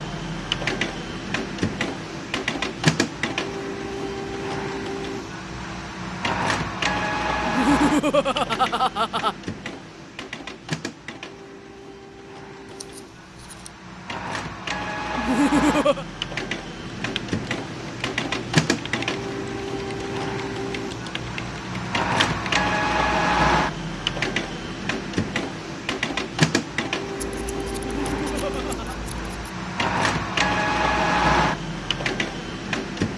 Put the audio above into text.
(no speech)